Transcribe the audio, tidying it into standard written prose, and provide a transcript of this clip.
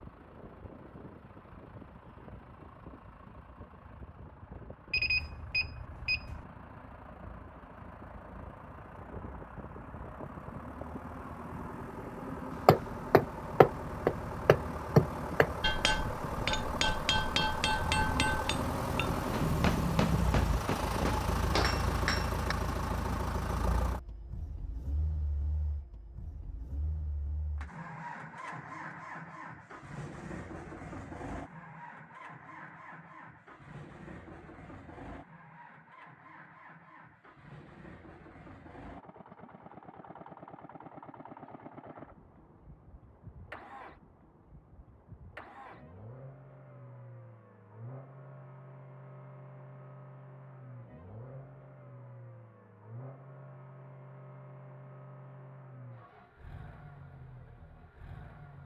(no speech)